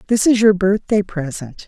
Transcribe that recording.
This is your birthday present.